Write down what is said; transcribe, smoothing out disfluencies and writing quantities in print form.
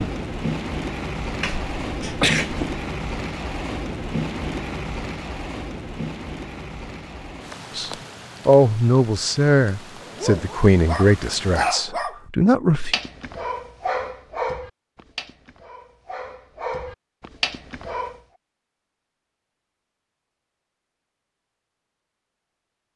"Oh, noble sir," said the queen in great distress, "do not refuse."